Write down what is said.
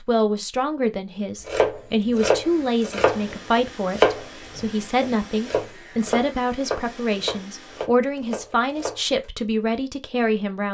will was stronger than his, and he was too lazy to make a fight for it, so he said nothing, and set about his preparations, ordering his finest ship to be ready to carry him round the world.